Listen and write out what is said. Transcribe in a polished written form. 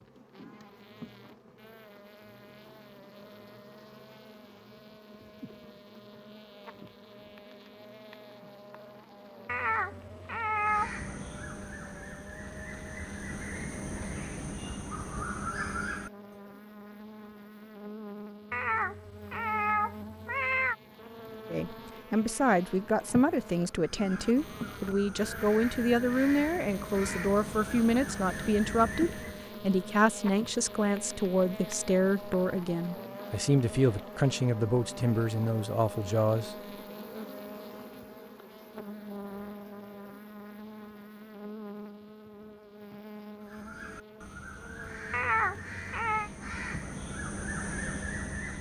And besides, we've got some other things to attend to. Could we just go into the other room there and close the door for a few minutes, not to be interrupted? And he cast an anxious glance toward the stair door again. I seem to feel the crunching of the boat's timbers in those awful jaws.